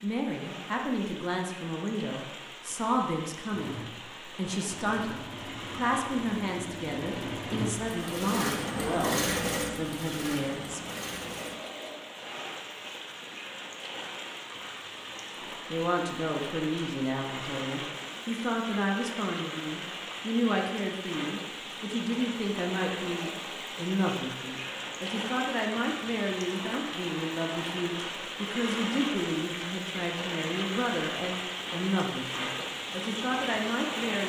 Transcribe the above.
Mary, happening to glance from a window, saw Bibbs coming, and she started, clasping her hands together in a sudden alarm. "Well," said the heavy mayor. "You want to go pretty easy now, I tell you. You thought that I was fond of you. You knew I cared for you, but you didn't think I might be in love with you. But you thought that I might marry you without being in love with you, because you did believe you had tried to marry your brother and love with you. But you thought that I might marry